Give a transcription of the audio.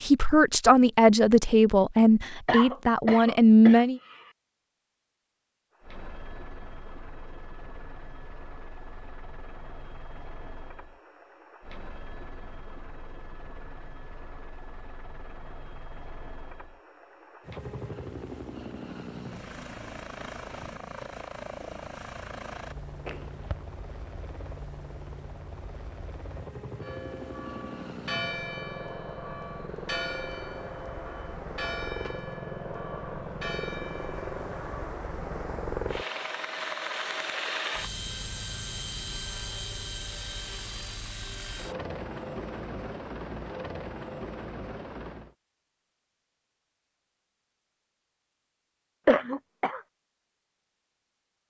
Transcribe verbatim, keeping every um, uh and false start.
He perched on the edge of the table and ate that one and many...